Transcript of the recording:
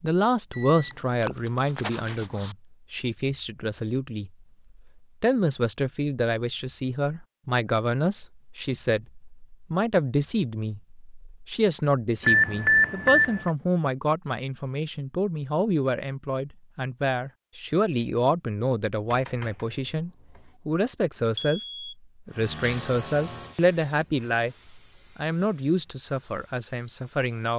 The last worst trial remained to be undergone. She faced it resolutely. "Tell Miss Westerfield that I wish to see her. My governess," she said, "might have deceived me. She has not deceived me. The person from whom I got my information told me how you were employed and where. Surely you ought to know that a wife in my position, who respects herself, restrains herself, led a happy life. I am not used to suffer as I am suffering now.